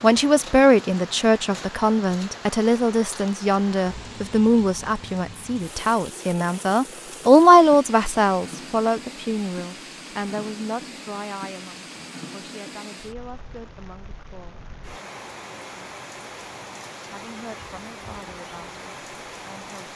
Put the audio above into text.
When she was buried in the church of the convent, at a little distance yonder, if the moon was up you might see the towers here, mamselle. All my lord's vassals followed the funeral, and there was not a dry eye among them, for she had done a deal of good among the court. Having heard from her father about her, and her